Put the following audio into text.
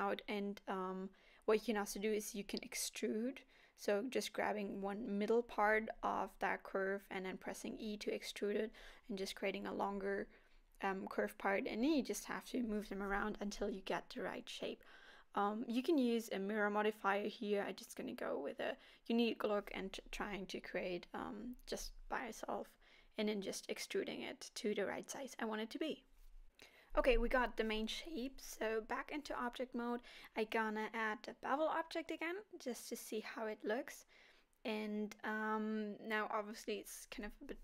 out, and what you can also do is you can extrude. So just grabbing one middle part of that curve and then pressing E to extrude it and just creating a longer curved part, and then you just have to move them around until you get the right shape. You can use a mirror modifier here. I'm just going to go with a unique look and trying to create just by itself, and then just extruding it to the right size I want it to be. Okay, we got the main shape, so back into object mode, I'm gonna add the bevel object again, just to see how it looks. And now obviously it's kind of a bit